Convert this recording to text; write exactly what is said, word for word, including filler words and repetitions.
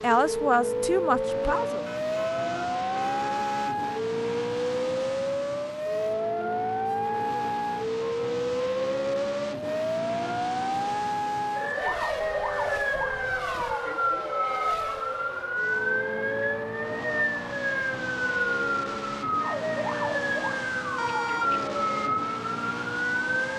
Alice was too much puzzled.